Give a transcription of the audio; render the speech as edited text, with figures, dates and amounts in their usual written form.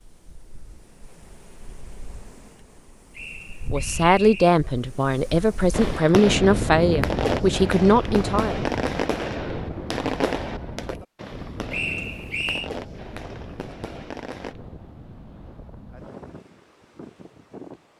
was sadly dampened by an ever-present premonition of failure, which he could not entirely.